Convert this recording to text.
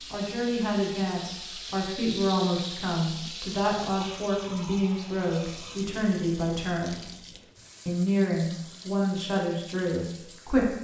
Our journey had advanced, our feet were almost come To that odd fork in being's road Eternity by turn. Nearing, one the shutters drew. Quick!